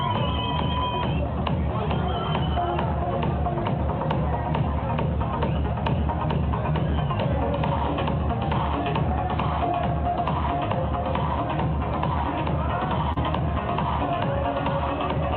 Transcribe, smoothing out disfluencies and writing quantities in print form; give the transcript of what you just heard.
(no speech)